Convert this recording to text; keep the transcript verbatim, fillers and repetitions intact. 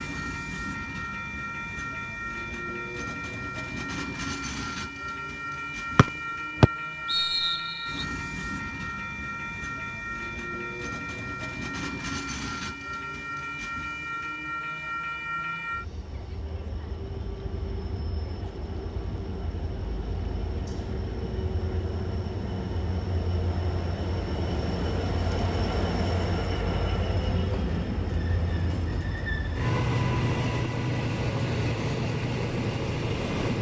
(no speech)